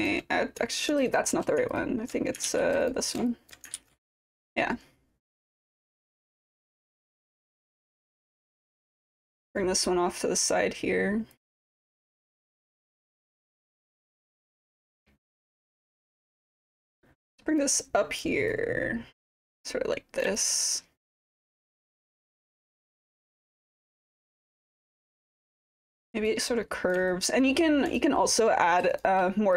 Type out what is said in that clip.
Actually, that's not the right one. I think it's this one. Yeah. Bring this one off to the side here. Let's bring this up here. Sort of like this. Maybe it sort of curves, and you can also add more